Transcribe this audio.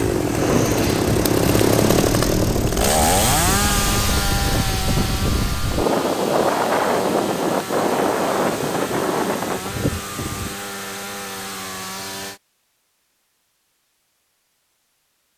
(no speech)